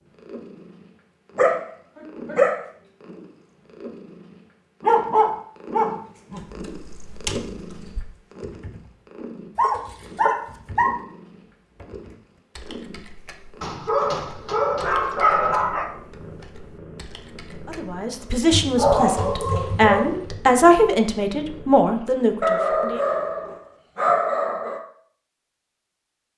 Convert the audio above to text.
Otherwise, the position was pleasant, and, as I have intimated, more than lucrative.